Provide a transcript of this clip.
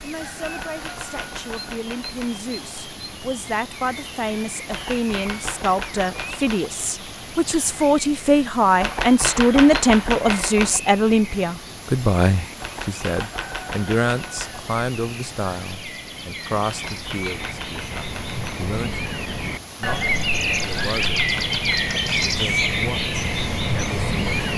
The most celebrated statue of the Olympian Zeus was that by the famous Athenian sculptor Phidias, which was 40 feet high and stood in the temple of Zeus at Olympia. "Goodbye," she said, and Durrance climbed over the stile and crossed the fields to the top. The village? No, it wasn't. Just once every single